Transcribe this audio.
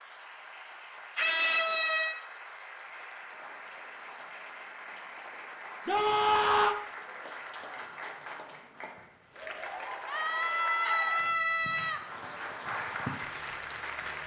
(no speech)